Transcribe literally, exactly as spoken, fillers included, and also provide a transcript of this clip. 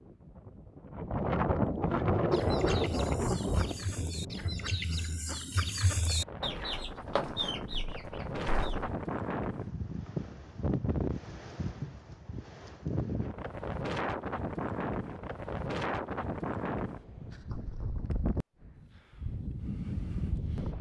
(no speech)